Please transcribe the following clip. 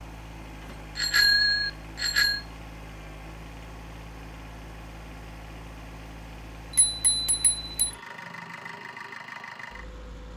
(no speech)